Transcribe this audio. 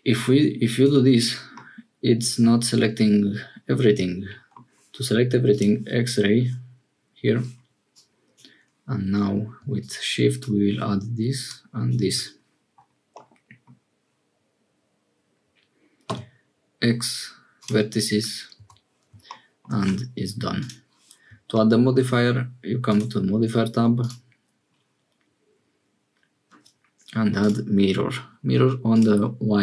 If you do this, it's not selecting everything. To select everything, X-ray here, and now with Shift we will add this and this. X vertices, and it's done. To add the modifier, you come to the modifier tab and add mirror on the Y